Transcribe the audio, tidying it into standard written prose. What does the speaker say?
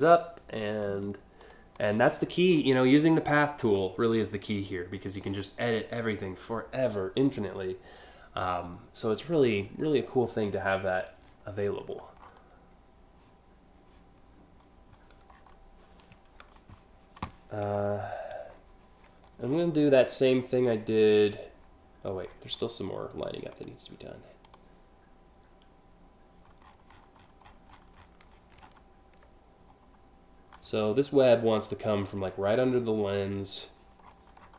up, and that's the key. You know, using the path tool really is the key here, because you can just edit everything forever, infinitely. So it's really, really a cool thing to have that available. I'm going to do that same thing I did. Oh wait, there's still some more lining up that needs to be done. So this web wants to come from like right under the lens